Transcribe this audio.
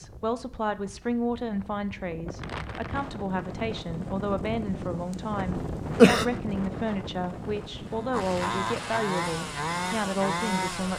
well supplied with spring water and fine trees, a comfortable habitation, although abandoned for a long time, without reckoning the furniture, which, although old, was yet valuable, now that old things are so much